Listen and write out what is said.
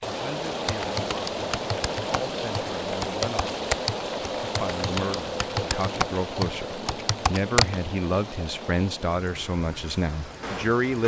Forensic theory works all centering on the runoff to find the murderer, how to grow closer. Never had he loved his friend's daughter so much as now. Jury